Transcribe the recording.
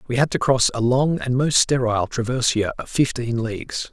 We had to cross a long and most sterile traversia of 15 leagues.